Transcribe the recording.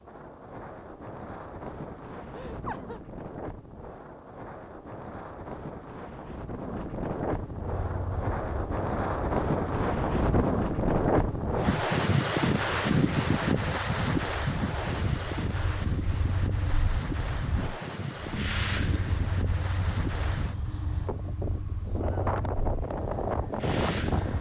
(no speech)